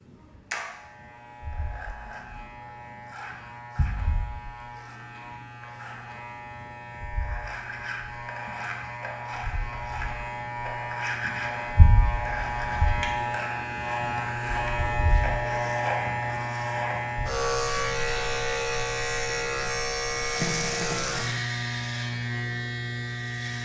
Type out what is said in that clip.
(no speech)